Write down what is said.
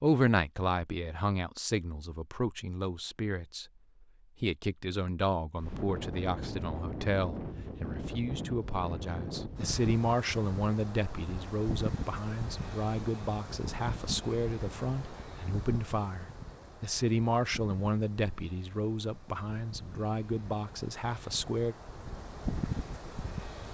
Overnight, Calliope had hung out signals of approaching low spirits. He had kicked his own dog on the porch of the Occidental Hotel and refused to apologize. The city marshal and one of the deputies rose up behind some dry goods boxes half a square to the front and opened fire. The city marshal and one of the deputies rose up behind some dry goods boxes half a square.